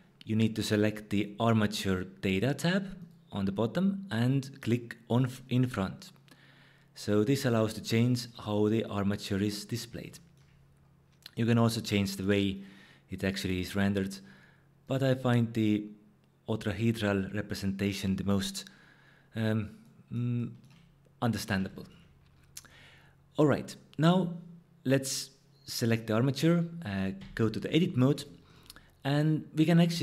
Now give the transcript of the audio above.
You need to select the Armature Data tab on the bottom and click on in front. So this allows to change how the armature is displayed. You can also change the way it actually is rendered, but I find the tetrahedral representation the most understandable. Alright, now let's select the armature, go to the edit mode, and we can actually